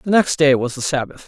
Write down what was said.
The next day was the Sabbath.